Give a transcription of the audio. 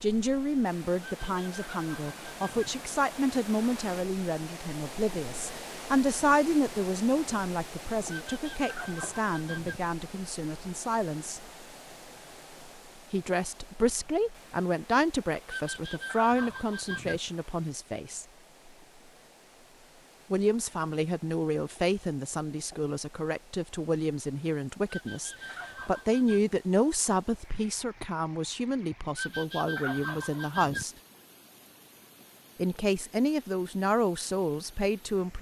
Ginger remembered the pangs of hunger, of which excitement had momentarily rendered him oblivious, and deciding that there was no time like the present, took a cake from the stand and began to consume it in silence. He dressed briskly and went down to breakfast with a frown of concentration upon his face. William's family had no real faith in the Sunday school as a corrective to William's inherent wickedness, but they knew that no Sabbath peace or calm was humanly possible while William was in the house. In case any of those narrow souls paid to